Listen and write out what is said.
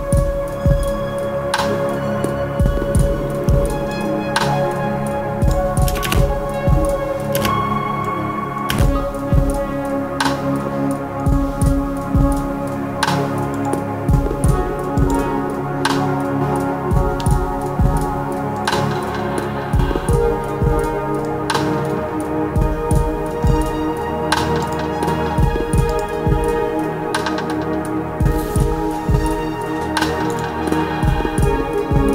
(no speech)